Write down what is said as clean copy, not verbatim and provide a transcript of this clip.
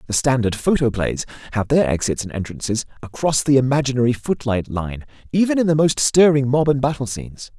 The standard photoplays have their exits and entrances across the imaginary footlight line, even in the most stirring mob and battle scenes.